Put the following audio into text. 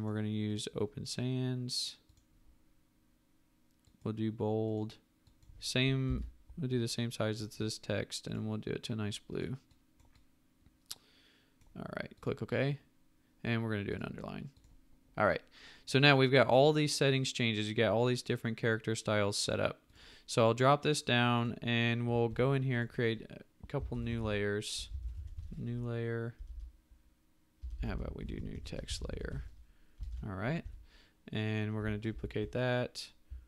We're going to use Open Sans. We'll do bold. We'll do the same size as this text, and we'll do it to a nice blue. All right, click OK. And we're going to do an underline. All right, so now we've got all these settings changes. You got all these different character styles set up. So I'll drop this down, and we'll go in here and create a couple new layers. New layer. How about we do new text layer? All right, and we're going to duplicate that.